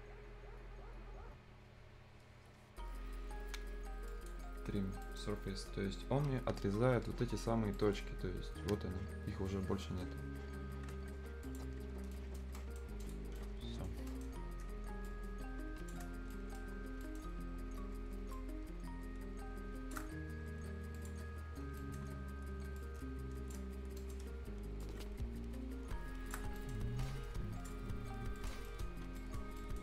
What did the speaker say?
Trim Surface, то есть он мне отрезает вот эти самые точки, то есть вот они, их уже больше нет. Все.